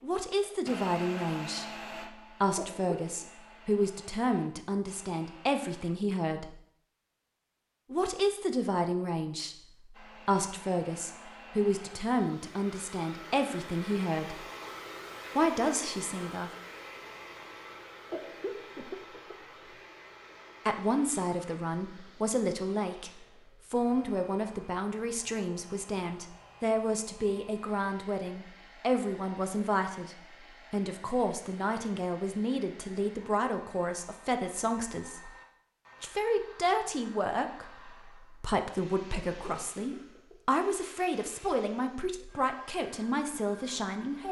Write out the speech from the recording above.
What is the dividing range? Asked Fergus, who was determined to understand everything he heard. What is the dividing range? Asked Fergus, who was determined to understand everything he heard. Why does she sing that? At one side of the run was a little lake, formed where one of the boundary streams was dammed. There was to be a grand wedding. Everyone was invited. And of course the nightingale was needed to lead the bridal chorus of feathered songsters. Very dirty work, piped the woodpecker crossly. I was afraid of spoiling my pretty bright coat and my silver shining hair.